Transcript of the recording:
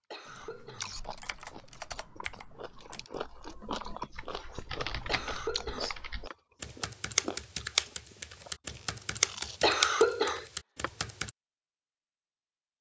(no speech)